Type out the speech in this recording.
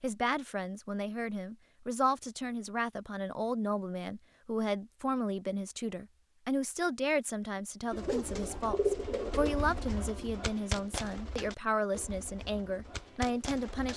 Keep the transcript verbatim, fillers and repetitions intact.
His bad friends, when they heard him, resolved to turn his wrath upon an old nobleman who had formerly been his tutor, and who still dared sometimes to tell the prince of his faults, for he loved him as if he had been his own son. At your powerlessness and anger, and I intend to punish